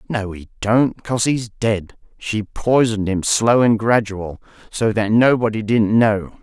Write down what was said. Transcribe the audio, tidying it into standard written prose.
No, he don't, 'cause he's dead. She poisoned him slow and gradual, so that nobody didn't know.